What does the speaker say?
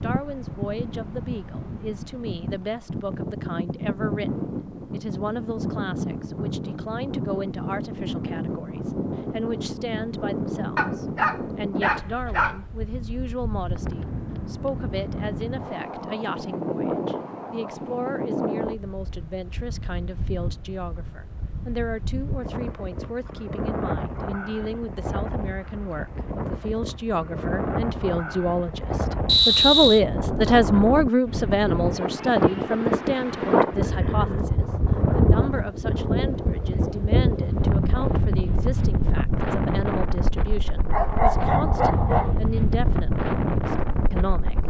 Darwin's Voyage of the Beagle is, to me, the best book of the kind ever written. It is one of those classics which decline to go into artificial categories, and which stand by themselves. And yet Darwin, with his usual modesty, spoke of it as in effect a yachting voyage. The explorer is merely the most adventurous kind of field geographer, and there are 2 or 3 points worth keeping in mind in dealing with the South American work of the field geographer and field zoologist. The trouble is that as more groups of animals are studied from the standpoint of this hypothesis, the number of such land bridges demanded to account for the existing facts of animal distribution is constantly and indefinitely economic.